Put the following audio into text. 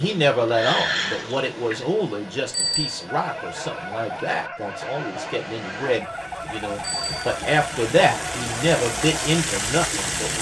He never let on, but what it was only just a piece of rock or something like that. That's always getting into Greg, you know. But after that, he never bit into nothing but